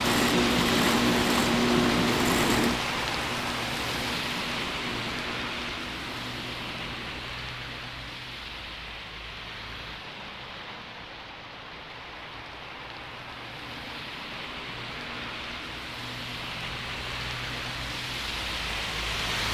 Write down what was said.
(no speech)